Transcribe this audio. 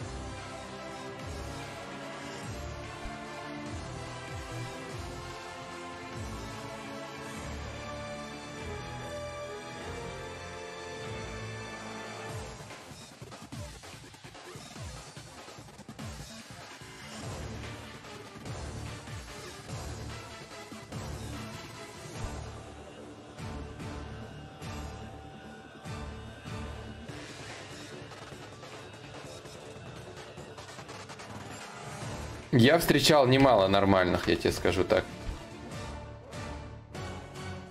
Я встречал немало нормальных, я тебе скажу так.